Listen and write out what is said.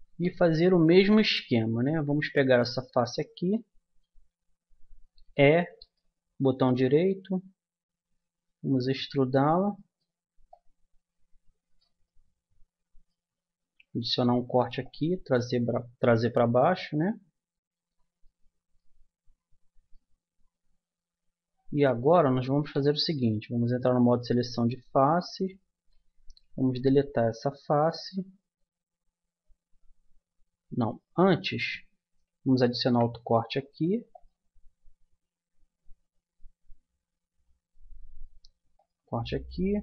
e fazer o mesmo esquema, né? Vamos pegar essa face aqui, botão direito, vamos extrudá-la, adicionar um corte aqui, trazer para baixo, né? E agora nós vamos fazer o seguinte, vamos entrar no modo seleção de face, vamos deletar essa face. Não, antes, vamos adicionar outro corte aqui. Corte aqui.